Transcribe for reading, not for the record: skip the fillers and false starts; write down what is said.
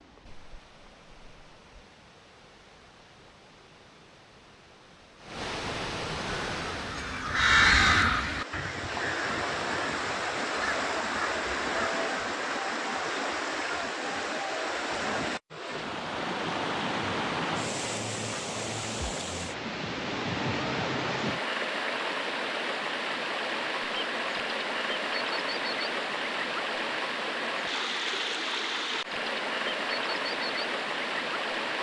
(no speech)